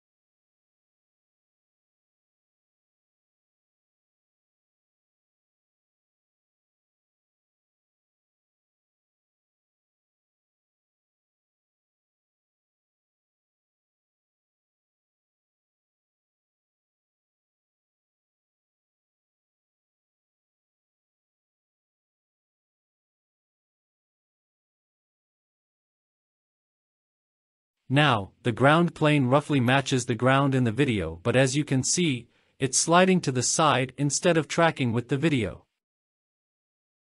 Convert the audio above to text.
Now, the ground plane roughly matches the ground in the video, but as you can see, it's sliding to the side instead of tracking with the video.